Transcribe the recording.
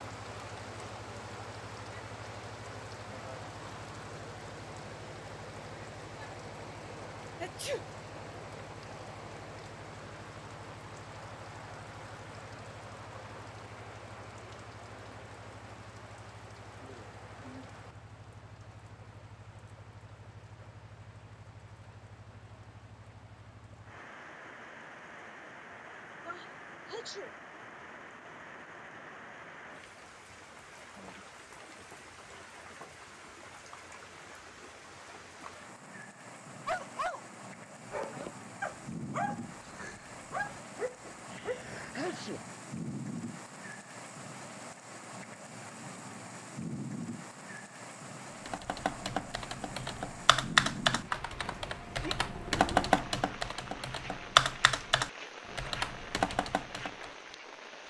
Achoo!